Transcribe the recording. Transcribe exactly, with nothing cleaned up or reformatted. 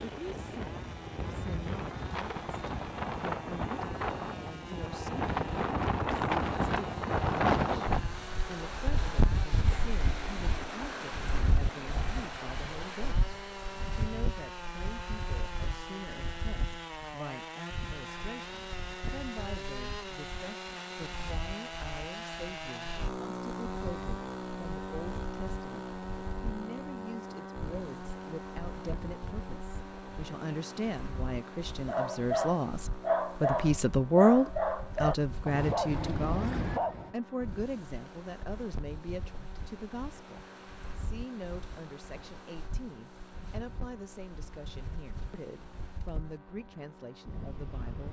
It is sad to say no, right? But when we are when we are sinning, sin is different from rebellion. In the first one, when we sin, even the object of sin has been rebuked by the Holy Ghost. We know that plain people are sooner impressed by an apt illustration than by vain discussion. If while our Savior constantly quoted from the Old Testament, he never used its words without definite purpose. We shall understand why a Christian observes laws for the peace of the world, out of gratitude to God, and for a good example that others may be attracted to the gospel. See note under section eighteen and apply the same discussion here. From the Greek translation of the Bible